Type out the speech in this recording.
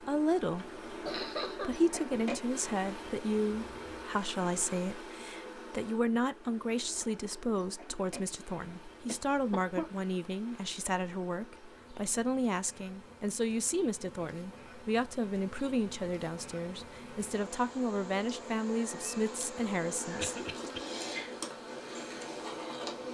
A little. But he took it into his head that you, how shall I say it, that you were not ungraciously disposed towards Mr. Thornton. He startled Margaret one evening as she sat at her work by suddenly asking, "And so you see, Mr. Thornton, we ought to have been improving each other downstairs, instead of talking over vanished families of Smiths and Harrisons."